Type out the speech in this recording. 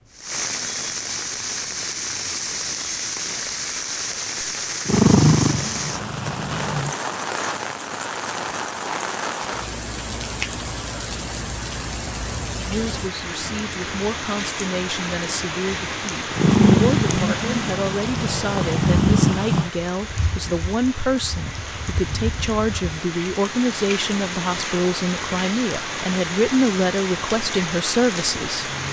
The news was received with more consternation than a severe defeat, for the War Department had already decided that Miss Nightingale was the one person who could take charge of the reorganization of the hospitals in the Crimea, and had written a letter requesting her services.